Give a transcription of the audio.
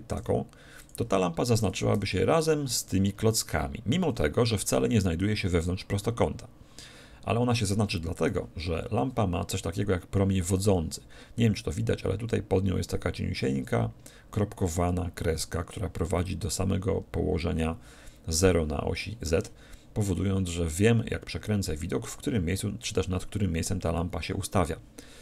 taką, to ta lampa zaznaczyłaby się razem z tymi klockami, mimo tego, że wcale nie znajduje się wewnątrz prostokąta. Ale ona się zaznaczy dlatego, że lampa ma coś takiego jak promień wodzący. Nie wiem, czy to widać, ale tutaj pod nią jest taka cieniusieńka, kropkowana kreska, która prowadzi do samego położenia 0 na osi Z, powodując, że wiem, jak przekręcę widok, w którym miejscu, czy też nad którym miejscem ta lampa się ustawia.